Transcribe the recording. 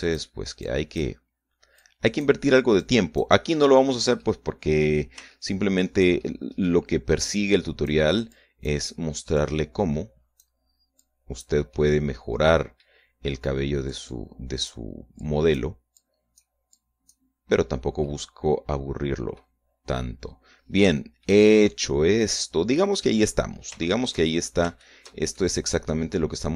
Entonces, pues que hay que invertir algo de tiempo. Aquí no lo vamos a hacer pues porque simplemente lo que persigue el tutorial es mostrarle cómo usted puede mejorar el cabello de su modelo. Pero tampoco busco aburrirlo tanto. Bien, hecho esto, digamos que ahí estamos. Digamos que ahí está. Esto es exactamente lo que estamos